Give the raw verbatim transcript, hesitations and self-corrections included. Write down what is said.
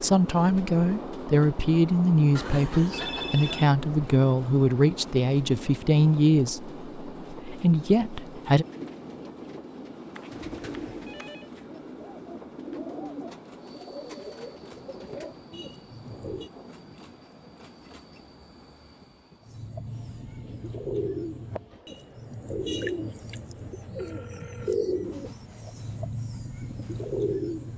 Some time ago, there appeared in the newspapers an account of a girl who had reached the age of fifteen years, and yet had